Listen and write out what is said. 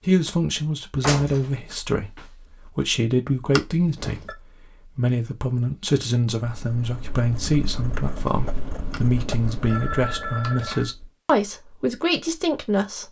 Hugh's function was to preside over history, which he did with great dignity, many of the prominent citizens of Athens occupying seats on the platform, the meetings being addressed by Messrs. With great distinctness